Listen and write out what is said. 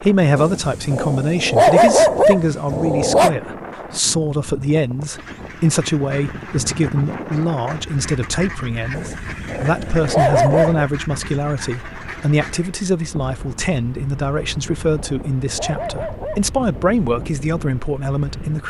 He may have other types in combination, but if his fingers are really square, sawed off at the ends in such a way as to give them large instead of tapering ends, that person has more than average muscularity, and the activities of his life will tend in the directions referred to in this chapter. Inspired brain work is the other important element in the